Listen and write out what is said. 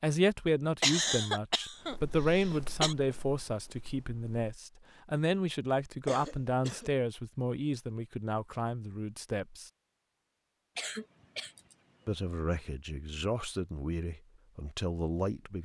As yet we had not used them much, but the rain would someday force us to keep in the nest, and then we should like to go up and down stairs with more ease than we could now climb the rude steps. Bit of wreckage, exhausted and weary, until the light began.